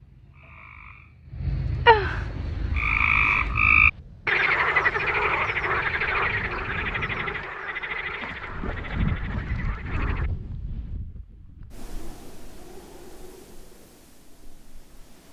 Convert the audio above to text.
(no speech)